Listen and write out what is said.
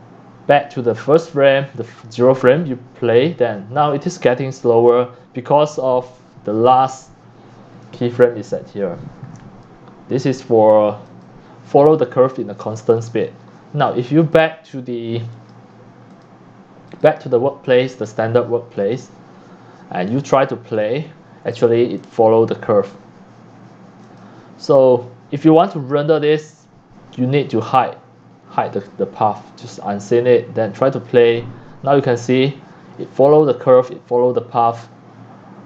back to the first frame, the 0 frame you play, then now it is getting slower because of the last keyframe is set here. This is for follow the curve in a constant speed. Now if you back to the workplace, the standard workplace, and you try to play, actually it follows the curve. So if you want to render this, you need to hide the path, just unseen it, then try to play. Now you can see it follows the curve, it follows the path.